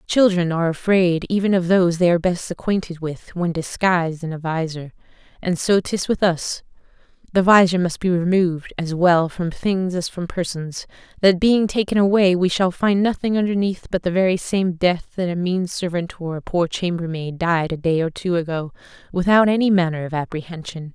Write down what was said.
Children are afraid even of those they are best acquainted with when disguised in a visor, and so 'tis with us. The visor must be removed as well from things as from persons, that being taken away we shall find nothing underneath but the very same death that a mean servant or a poor chambermaid died a day or two ago, without any manner of apprehension.